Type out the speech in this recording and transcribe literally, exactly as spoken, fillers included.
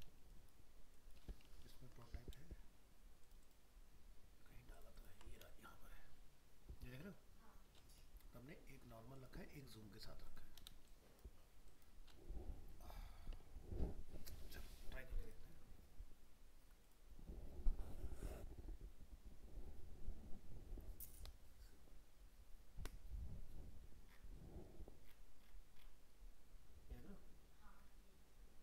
इसमें प्रोटोटाइप है, कहीं डाला तो है, ये यहाँ पर है, ये देख रहे हो? तो हमने एक नॉर्मल रखा है, एक जूम के साथ रखा है। चलो ट्राई करके देखते हैं।